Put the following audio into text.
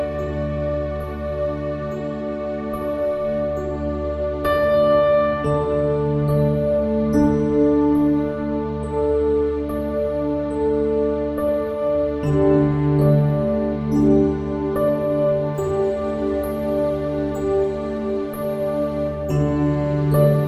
(no speech)